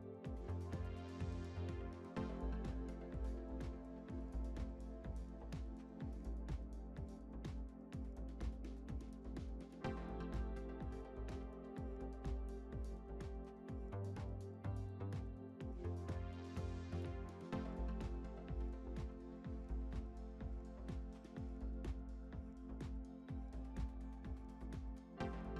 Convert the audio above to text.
(no speech)